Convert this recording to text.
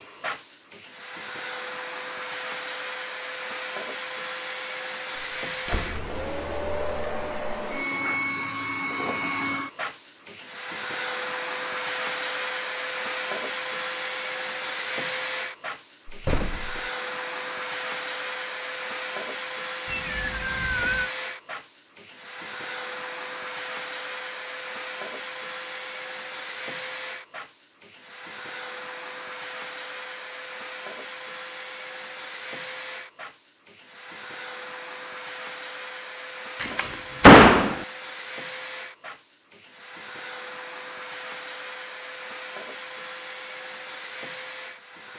(no speech)